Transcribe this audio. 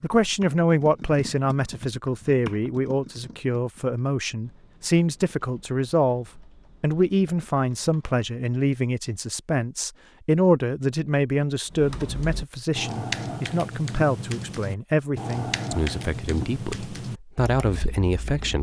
The question of knowing what place in our metaphysical theory we ought to secure for emotion seems difficult to resolve, and we even find some pleasure in leaving it in suspense in order that it may be understood that a metaphysician is not compelled to explain everything. This news affected him deeply, not out of any affection